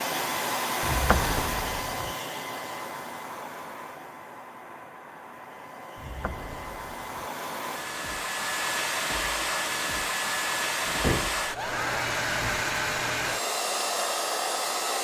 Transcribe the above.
(no speech)